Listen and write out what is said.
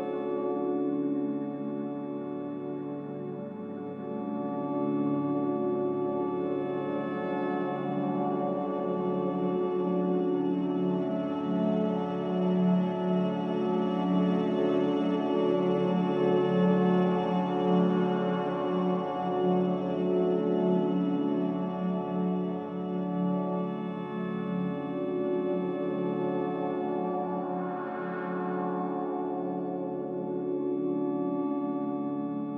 (no speech)